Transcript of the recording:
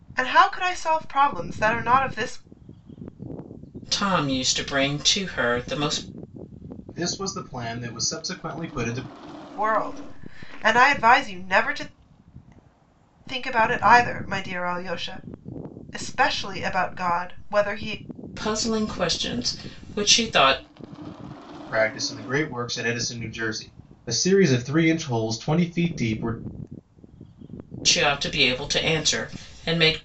And how could I solve problems that are not of this? Tom used to bring to her the most... This was the plan that was subsequently put into... world. And I advise you never to think about it either, my dear Alyosha. Especially about God, whether he... Puzzling questions, which she thought... Practice in the Great Works at Edison, New Jersey. A series of 3-inch holes 20 feet deep were... She ought to be able to answer, and made